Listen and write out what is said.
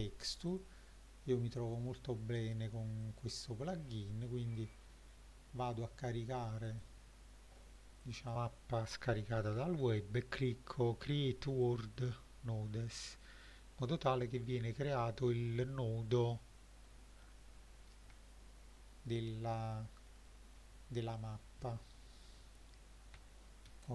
Texture. Io mi trovo molto bene con questo plugin, quindi vado a caricare, diciamo, mappa scaricata dal web e clicco Create World Nodes, in modo tale che viene creato il nodo della mappa.